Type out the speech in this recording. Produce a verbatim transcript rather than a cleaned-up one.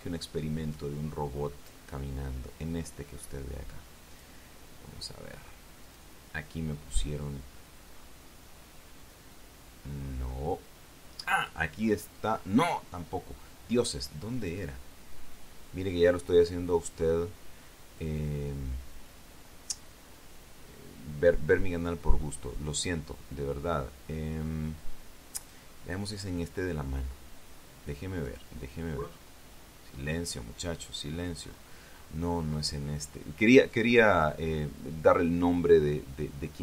que un experimento de un robot caminando, en este que usted ve acá. Vamos a ver, aquí me pusieron, no, ah, aquí está, no, tampoco, dioses, ¿dónde era? Mire que ya lo estoy haciendo a usted eh, ver, ver mi canal por gusto, lo siento, de verdad. eh, veamos si es en este de la mano, déjeme ver, déjeme ver, silencio muchachos, silencio. No, no es en este. Quería, quería eh, darle el nombre de, de, de quien